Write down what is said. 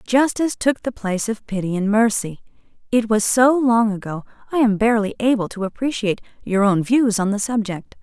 Justice took the place of pity and mercy. It was so long ago, I am barely able to appreciate your own views on the subject.